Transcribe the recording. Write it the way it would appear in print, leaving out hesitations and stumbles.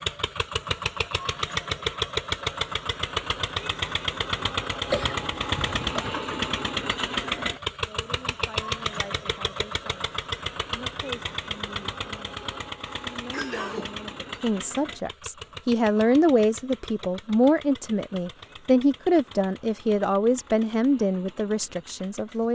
King's subjects. He had learned the ways of the people more intimately than he could have done if he had always been hemmed in with the restrictions of loyalty.